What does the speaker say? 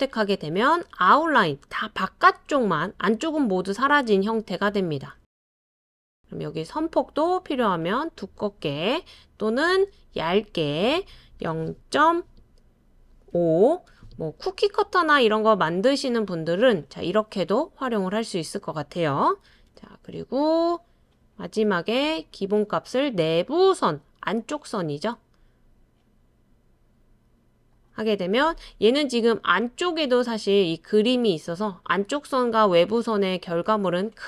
선택하게 되면 아웃라인 다 바깥쪽만, 안쪽은 모두 사라진 형태가 됩니다. 그럼 여기 선폭도 필요하면 두껍게 또는 얇게 0.5 뭐 쿠키 커터나 이런 거 만드시는 분들은 자 이렇게도 활용을 할 수 있을 것 같아요. 자 그리고 마지막에 기본값을 내부선, 안쪽 선이죠. 하게 되면 얘는 지금 안쪽에도 사실 이 그림이 있어서 안쪽 선과 외부 선의 결과물은